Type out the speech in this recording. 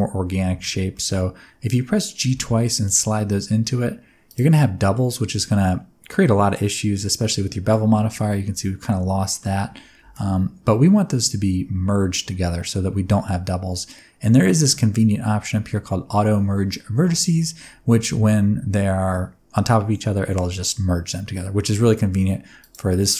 more organic shape. So if you press G twice and slide those into it, you're going to have doubles, which is going to create a lot of issues, especially with your bevel modifier. You can see we've kind of lost that. But we want those to be merged together so that we don't have doubles. And there is this convenient option up here called Auto Merge Vertices, which when they are on top of each other, it'll just merge them together, which is really convenient for this